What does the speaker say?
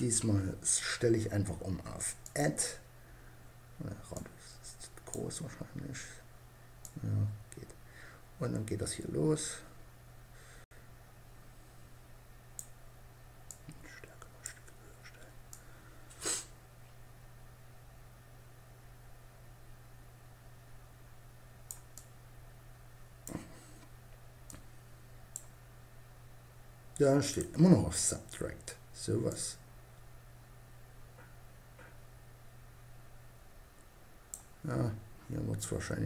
Diesmal stelle ich einfach um auf Add. Das ist groß wahrscheinlich. Ja, geht. Und dann geht das hier los. Da steht immer noch auf Subtract. Sowas. Ja, hier wird es wahrscheinlich